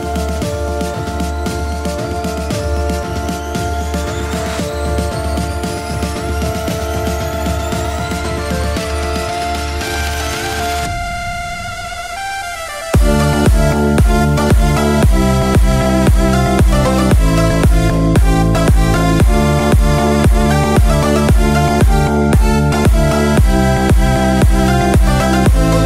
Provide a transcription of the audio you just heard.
(no speech)